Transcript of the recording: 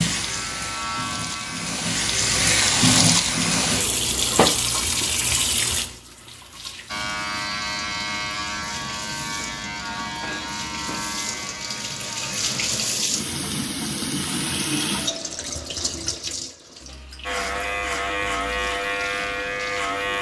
(no speech)